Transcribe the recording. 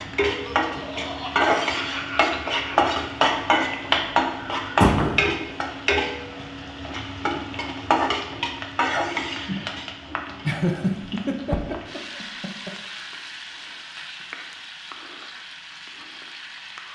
(no speech)